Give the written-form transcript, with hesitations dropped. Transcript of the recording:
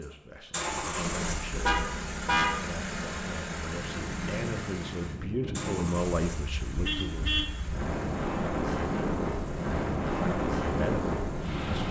just fascinating. Anne has been so beautiful in my life as she looked over.